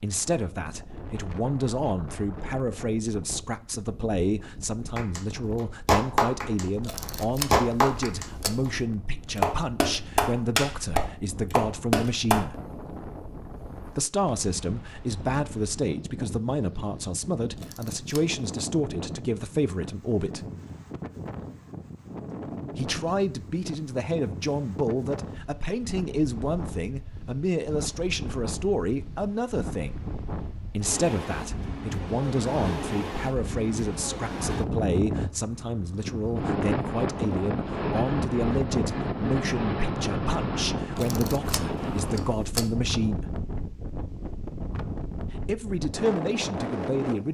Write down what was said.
Instead of that, it wanders on through paraphrases of scraps of the play, sometimes literal, then quite alien, on to the alleged motion picture Punch, when the Doctor is the god from the machine. The star system is bad for the stage because the minor parts are smothered and the situations distorted to give the favourite an orbit. He tried to beat it into the head of John Bull that a painting is one thing, a mere illustration for a story another thing. Instead of that, it wanders on through paraphrases of scraps of the play, sometimes literal, then quite alien, on to the alleged motion picture Punch, when the Doctor is the god from the machine. Every determination to convey the original